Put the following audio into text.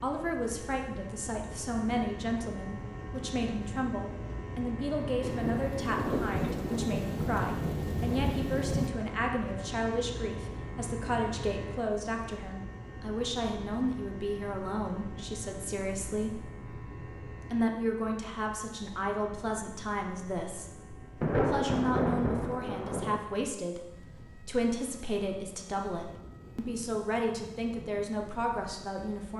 Oliver was frightened at the sight of so many gentlemen, which made him tremble, and the beetle gave him another tap behind, which made him cry, and yet he burst into an agony of childish grief as the cottage gate closed after him. "I wish I had known that you would be here alone," she said seriously, "and that we were going to have such an idle, pleasant time as this. Pleasure not known beforehand is half wasted. To anticipate it is to double it. Be so ready to think that there is no progress without uniformity.